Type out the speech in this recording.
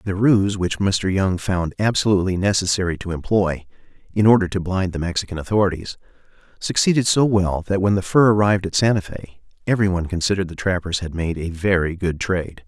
the ruse which Mr. Young found absolutely necessary to employ in order to blind the Mexican authorities, succeeded so well that when the fur arrived at Santa Fe, everyone considered the trappers had made a very good trade.